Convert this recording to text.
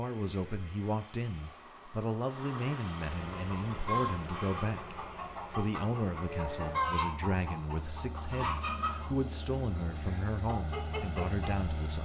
The door was open, he walked in, but a lovely maiden met him and implored him to go back, for the owner of the castle was a dragon with 6 heads who had stolen her from her home and brought her down to this